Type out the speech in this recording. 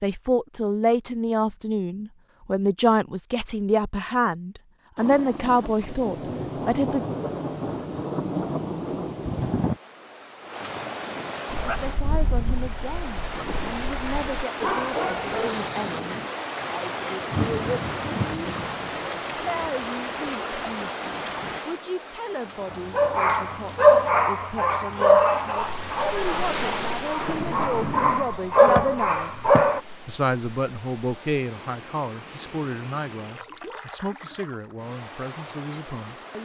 They fought till late in the afternoon, when the giant was getting the upper hand, and then the cowboy thought that if the set eyes on him again, he would never get the daughter of the king's enemy. "I don't feel what care you give. Would you tell a body," says the cock that was perched on the ass's head, "who was it that opened the door for the robbers the other night?" Besides a buttonhole bouquet and a high collar, he sported an eyeglass and smoked a cigarette while in the presence of his opponent.